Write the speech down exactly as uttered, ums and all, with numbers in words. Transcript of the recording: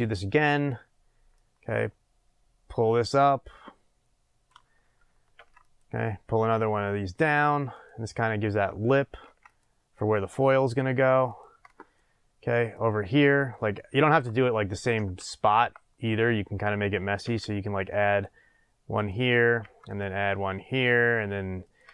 Do this again. Okay, pull this up. Okay, pull another one of these down. And this kind of gives that lip for where the foil is going to go. Okay, over here, like you don't have to do it like the same spot either. You can kind of make it messy, so you can like add one here and then add one here, and then